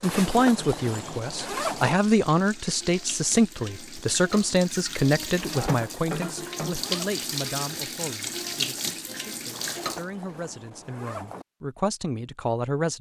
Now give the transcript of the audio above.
In compliance with your request, I have the honor to state succinctly the circumstances connected with my acquaintance with the late Madame Otholi, who deceased during her residence in Rome, requesting me to call at her residence.